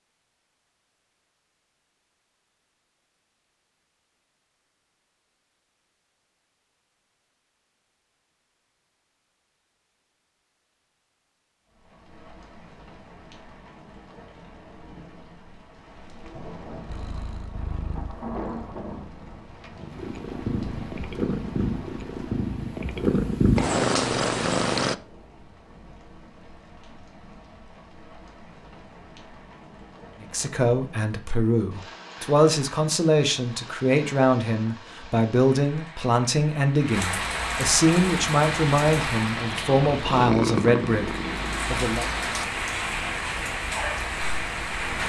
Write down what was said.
Mexico and Peru. It was his consolation to create round him, by building, planting, and digging, a scene which might remind him of the formal piles of red brick of the